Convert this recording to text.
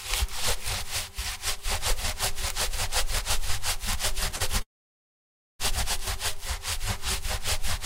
(no speech)